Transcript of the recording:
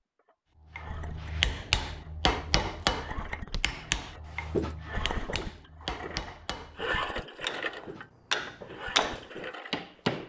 (no speech)